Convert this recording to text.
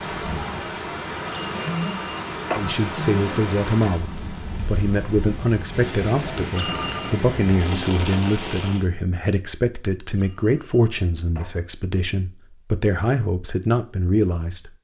He should sail for Guatemala, but he met with an unexpected obstacle. The buccaneers who had enlisted under him had expected to make great fortunes in this expedition, but their high hopes had not been realized.